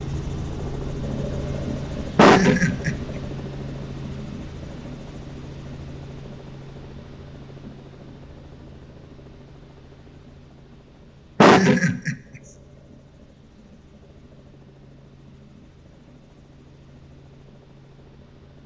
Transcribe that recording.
(no speech)